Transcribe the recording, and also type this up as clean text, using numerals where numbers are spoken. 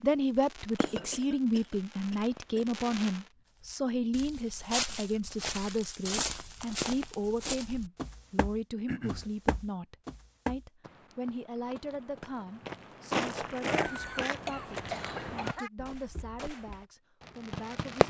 Then he wept with exceeding weeping, and night came upon him. So he leaned his head against his father's grave, and sleep overcame him. Glory to him who sleepeth not. Night, when he alighted at the khan, so he spread out his fur carpet, and took down the saddle bags from the back of his